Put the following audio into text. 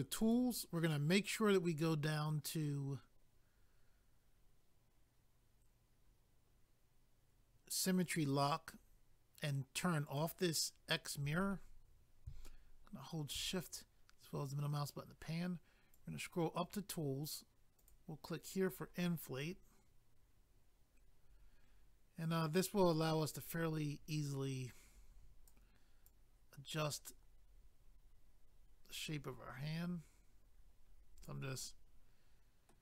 The tools, we're going to make sure that we go down to symmetry lock and turn off this X mirror. I'm going to hold shift as well as the middle mouse button to pan. We're going to scroll up to tools. We'll click here for inflate. And this will allow us to fairly easily adjust the shape of our hand. So I'm just